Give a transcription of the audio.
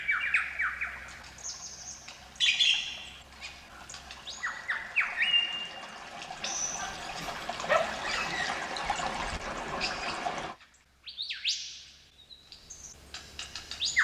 (no speech)